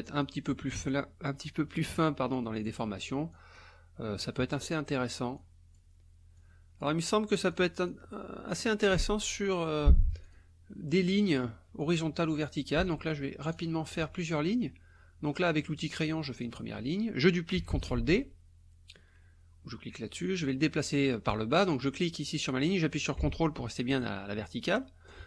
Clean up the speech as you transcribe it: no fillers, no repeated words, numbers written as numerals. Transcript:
un petit peu plus fin pardon, dans les déformations. Ça peut être assez intéressant. Alors il me semble que ça peut être assez intéressant sur des lignes horizontales ou verticales. Donc là je vais rapidement faire plusieurs lignes. Donc là avec l'outil crayon je fais une première ligne, je duplique CTRL D, je clique là-dessus, je vais le déplacer par le bas, donc je clique ici sur ma ligne, j'appuie sur CTRL pour rester bien à la verticale.